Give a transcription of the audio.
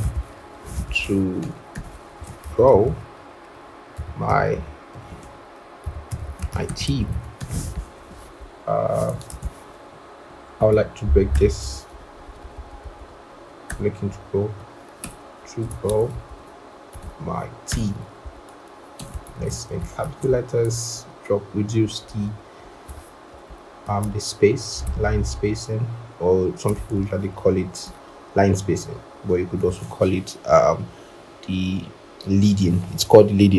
to grow my team. I would like to break this. Looking to grow my team. Let's make capital letters. Reduce the space, line spacing, or some people usually call it line spacing, but you could also call it the leading. It's called leading.